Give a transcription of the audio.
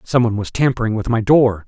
Someone was tampering with my door.